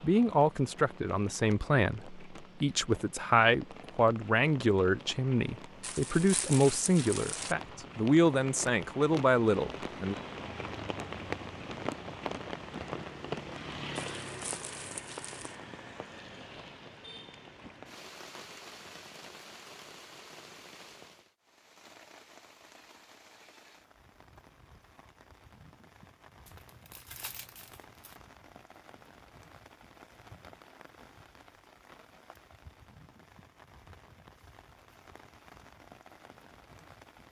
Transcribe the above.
being all constructed on the same plan. Each with its high quadrangular chimney, they produced a most singular effect. The wheel then sank little by little, and